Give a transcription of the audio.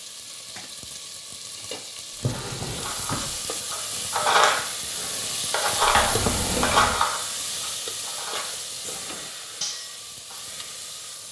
(no speech)